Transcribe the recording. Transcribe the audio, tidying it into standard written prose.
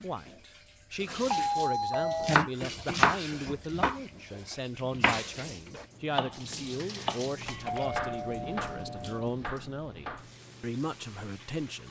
White. She could, for example, be left behind with the luggage and sent on by train. She either concealed or she had lost any great interest in her own personality. Very much of her attention